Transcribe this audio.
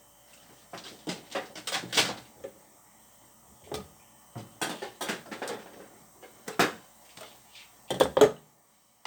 (no speech)